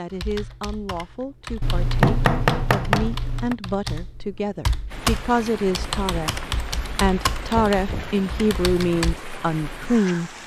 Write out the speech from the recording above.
that it is unlawful to partake of meat and butter together, because it is taref, and taref in Hebrew means unclean,